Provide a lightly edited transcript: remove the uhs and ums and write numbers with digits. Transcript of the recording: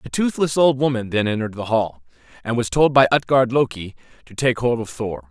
A toothless old woman then entered the hall, and was told by Utgard Loki to take hold of Thor.